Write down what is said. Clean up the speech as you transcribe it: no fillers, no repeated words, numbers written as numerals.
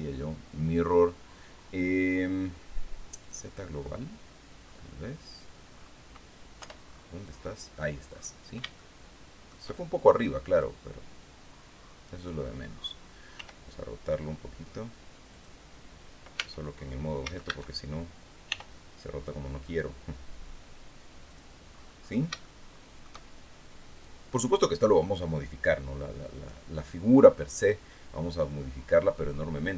yo, mirror Z global, ¿ves? ¿Dónde estás? Ahí estás, ¿sí? Se fue un poco arriba, claro, pero eso es lo de menos. Vamos a rotarlo un poquito, solo que en el modo objeto, porque si no se rota como no quiero. ¿Sí? Por supuesto que esto lo vamos a modificar, ¿no? La figura per se vamos a modificarla, pero enormemente.